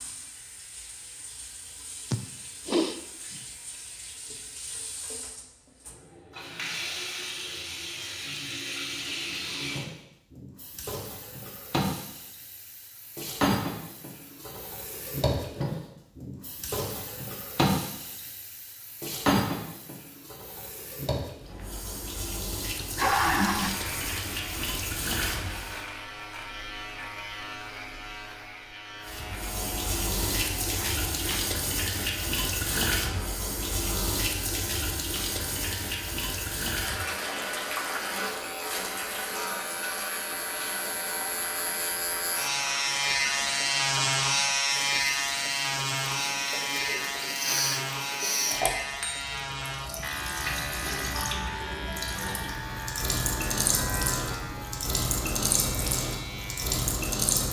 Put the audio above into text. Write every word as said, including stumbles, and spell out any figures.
(no speech)